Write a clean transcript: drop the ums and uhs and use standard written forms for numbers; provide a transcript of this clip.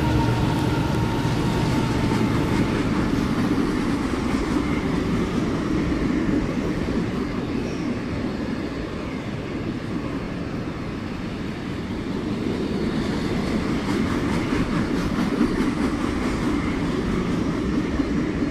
(no speech)